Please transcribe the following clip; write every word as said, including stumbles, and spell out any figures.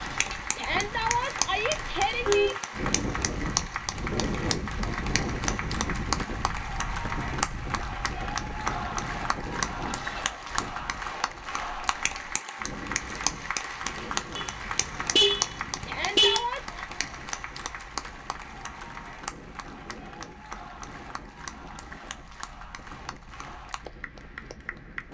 ten dollars? Are you kidding me? ten dollars?